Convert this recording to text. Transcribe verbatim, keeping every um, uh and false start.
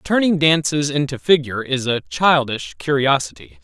Turning dances into figure is a childish curiosity.